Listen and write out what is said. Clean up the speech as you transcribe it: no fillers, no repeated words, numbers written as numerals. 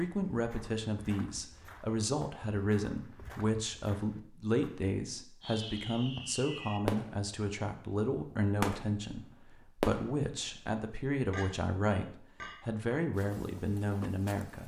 frequent repetition of these, a result had arisen, which of late days has become so common as to attract little or no attention, but which, at the period of which I write, had very rarely been known in America.